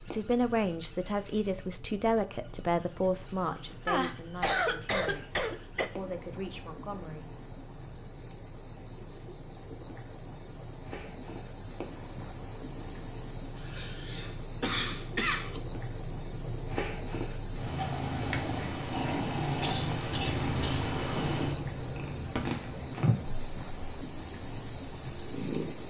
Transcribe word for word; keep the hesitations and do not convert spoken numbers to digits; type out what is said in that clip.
It had been arranged that as Edith was too delicate to bear the forced march of days and nights continuing before they could reach Montgomery,